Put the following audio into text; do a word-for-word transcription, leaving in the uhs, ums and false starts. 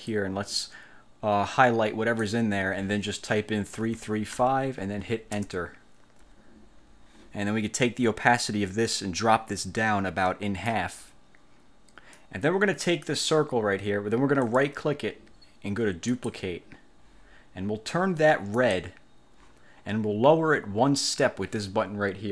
here, and let's uh, highlight whatever's in there, and then just type in three three five and then hit enter. And then we could take the opacity of this and drop this down about in half. And then we're going to take this circle right here, but then we're going to right click it and go to duplicate. And we'll turn that red, and we'll lower it one step with this button right here.